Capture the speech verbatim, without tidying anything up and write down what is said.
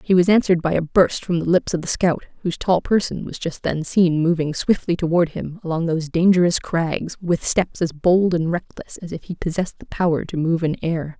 He was answered by a burst from the lips of the scout, whose tall person was just then seen moving swiftly toward him along those dangerous crags with steps as bold and reckless as if he possessed the power to move in air.